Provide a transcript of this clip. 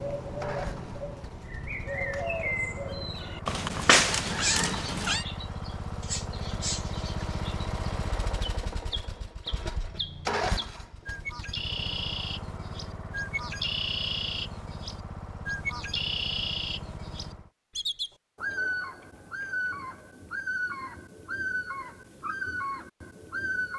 (no speech)